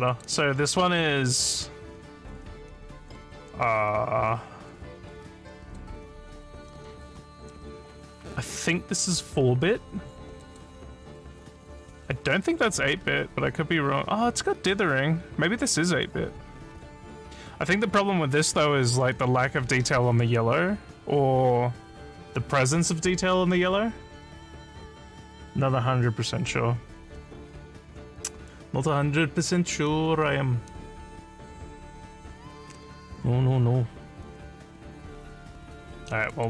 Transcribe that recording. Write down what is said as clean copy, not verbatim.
So this one is I think this is 4-bit. I don't think that's 8-bit, but I could be wrong. Oh, it's got dithering. Maybe this is 8-bit. I think the problem with this though is like the lack of detail on the yellow, or the presence of detail on the yellow. Not 100% sure. Not 100% sure I am. No. Alright, well,